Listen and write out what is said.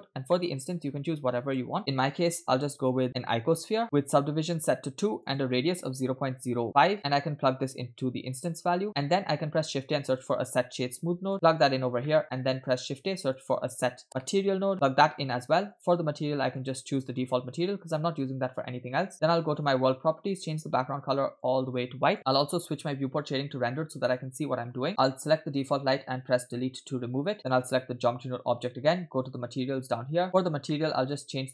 And for the instance, you can choose whatever you want. In my case, I'll just go with an icosphere with subdivision set to 2 and a radius of 0.05, and I can plug this into the instance value, and then I can press Shift A and search for a set shade smooth node, plug that in over here, and then press Shift A, search for a set material node, plug that in as well. For the material, I can just choose the default material because I'm not using that for anything else. Then I'll go to my world properties, change the background color all the way to white. I'll also switch my viewport shading to rendered so that I can see what I'm doing. I'll select the default light and press delete to remove it. Then I'll select the geometry node object again, go to the materials down here. For the material, I'll just change